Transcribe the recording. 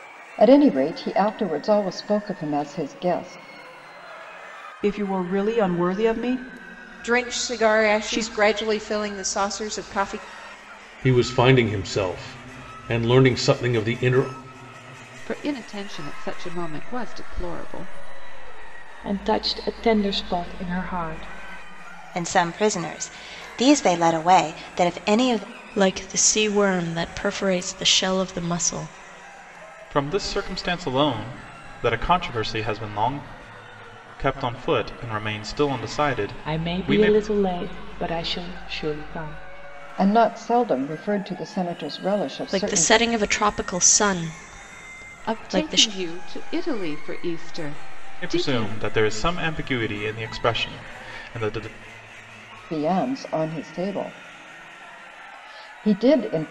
At any rate, he afterwards always spoke of him as his guest. If you were really unworthy of me? Drenched cigar ashes gradually filling the saucers of coffee. He was finding himself and learning something of the inner... For inattention at such a moment was deplorable. And touched a tender spot in her heart. And some prisoners, these they led away, that if any of them... Like the sea worm that perforates the shell of the mussel. From this circumstance alone, that a controversy has been long kept on foot and remains still undecided, I may be a little late, but I shall surely come. And not seldom referred to the senator's relish of like the setting of a tropical sun. Of taking you to Italy for Easter. I presume that there is some ambiguity in the expression, and that the viands on his table. He did, in